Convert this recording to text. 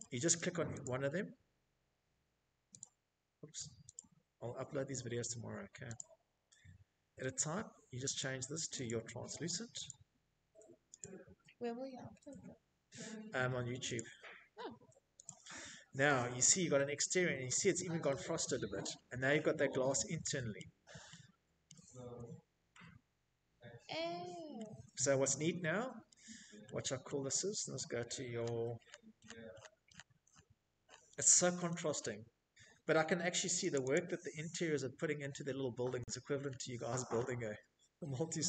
you just click on one of them. Oops. I'll upload these videos tomorrow. Okay. Edit type, you just change this to your translucent. Where will you upload it? On YouTube. Oh. Now you see you got an exterior, and you see it's even gone frosted a bit, and now you've got that glass internally. So what's neat now, watch how cool this is. Let's go to your, it's so contrasting, but I can actually see the work that the interiors are putting into their little buildings, equivalent to you guys building a multi